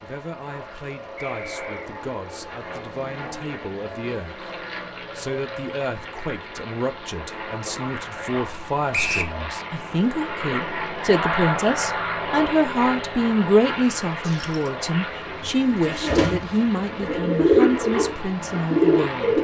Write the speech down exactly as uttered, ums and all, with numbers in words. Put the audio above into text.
If ever I have played dice with the gods at the divine table of the earth, so that the earth quaked and ruptured and snorted forth fire streams. I think I could, said the princess, and her heart being greatly softened towards him, she wished that he might become the handsomest prince in all the world.